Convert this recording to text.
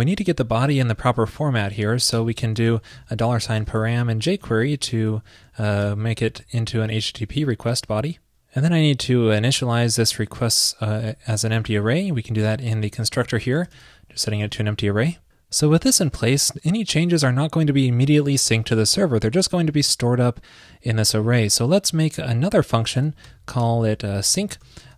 We need to get the body in the proper format here, so we can do a $param in jQuery to make it into an HTTP request body. And then I need to initialize this request as an empty array. We can do that in the constructor here, just setting it to an empty array. So with this in place, any changes are not going to be immediately synced to the server. They're just going to be stored up in this array. So let's make another function, call it sync.